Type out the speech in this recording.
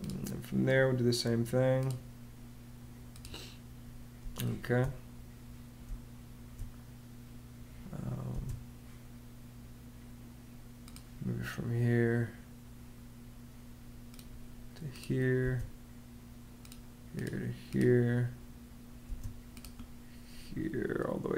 And from there, we'll do the same thing. Okay. Move it from here to here, here to here, here, all the way